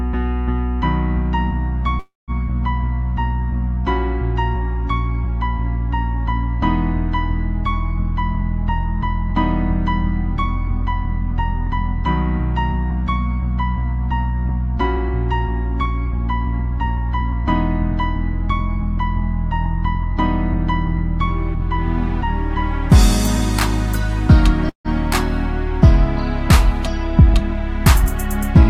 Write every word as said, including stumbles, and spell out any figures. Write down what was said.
(no speech)